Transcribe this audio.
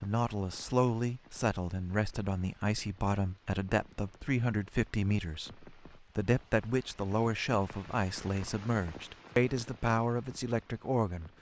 The Nautilus slowly settled and rested on the icy bottom at a depth of 350 meters, the depth at which the lower shelf of ice lay submerged. Great is the power of its electric organ,